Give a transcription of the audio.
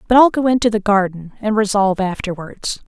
but I'll go into the garden and resolve afterwards.